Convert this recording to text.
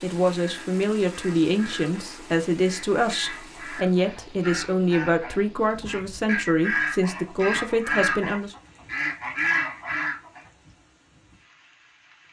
It was as familiar to the ancients as it is to us, and yet it is only about 3/4 of a century since the cause of it has been understood.